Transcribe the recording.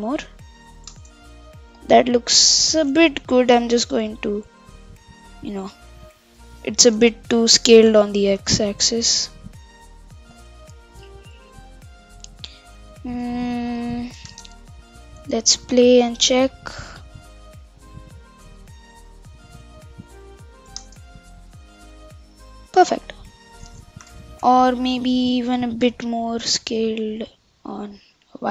more. That looks a bit good. I'm just going to, it's a bit too scaled on the x-axis. Let's play and check. Perfect. Or maybe even a bit more scaled on